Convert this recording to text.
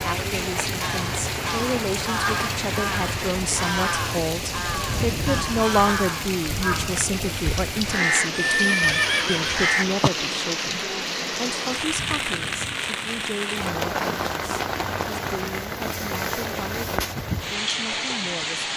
After recent events, their relations with each other had grown somewhat cold. There could no longer be mutual sympathy or intimacy between them. Bing could never be shaken, and for his happiness, she grew daily more anxious, as Bing had now been vulnerable and nothing more was